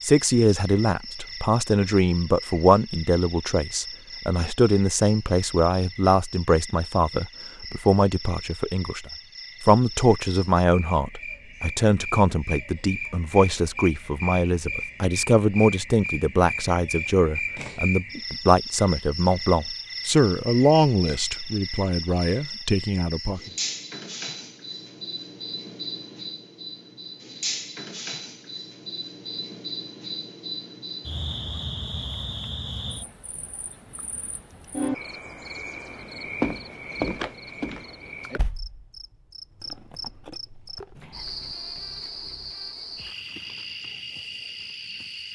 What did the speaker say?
6 years had elapsed, passed in a dream but for one indelible trace, and I stood in the same place where I had last embraced my father, before my departure for Ingolstadt. From the tortures of my own heart, I turned to contemplate the deep and voiceless grief of my Elizabeth. I discovered more distinctly the black sides of Jura and the blight summit of Mont Blanc. "Sir, a long list," replied Raya, taking out a pocket.